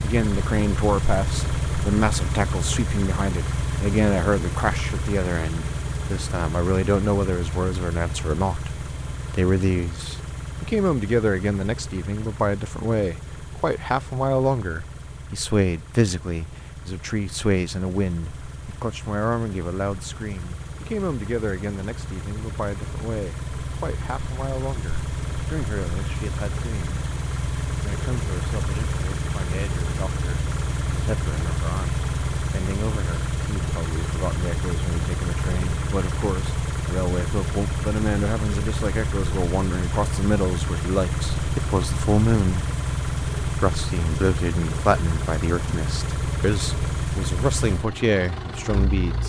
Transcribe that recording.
Again, the crane tore past, the massive tackle sweeping behind it. Again, I heard the crash at the other end. This time, I really don't know whether his words were an answer or not. They were these. We came home together again the next evening, but by a different way. Quite half a mile longer. He swayed, physically, as a tree sways in a wind. He clutched my arm and gave a loud scream. We came home together again the next evening, but by a different way. Quite half a mile longer. During her illness, she had dreams. When it comes to herself, it is to find Ed or the doctor, set her in her arms, bending over her. He'd probably forgotten the echoes when he'd taken the train. But of course, the railway folk won't let a man who happens to dislike echoes go wandering across the meadows where he likes. It was the full moon. Rusty and bloated and flattened by the earth mist. There was a rustling portiere of strung beads.